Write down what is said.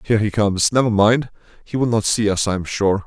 Here he comes. Never mind. He will not see us, I am sure.